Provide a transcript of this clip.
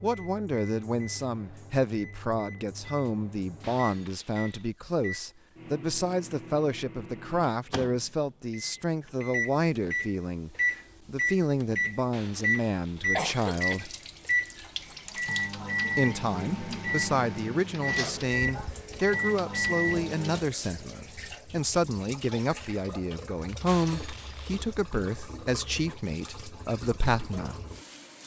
What wonder that when some heavy prod gets home, the bond is found to be close, that besides the fellowship of the craft there is felt the strength of a wider feeling, the feeling that binds a man to a child. In time, beside the original disdain, there grew up slowly another sentiment, and suddenly giving up the idea of going home, he took a berth as chief mate of the Patna.